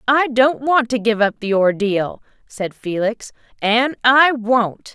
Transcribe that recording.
"I don't want to give up the ordeal," said Felix, "and I won't."